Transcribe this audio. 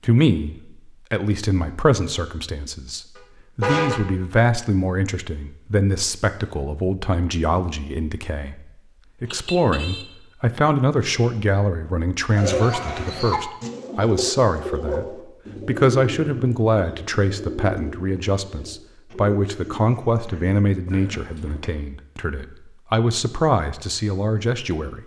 To me, at least in my present circumstances, these would be vastly more interesting than this spectacle of old-time geology in decay. Exploring, I found another short gallery running transversely to the first. I was sorry for that, because I should have been glad to trace the patent readjustments by which the conquest of animated nature had been attained. I was surprised to see a large estuary,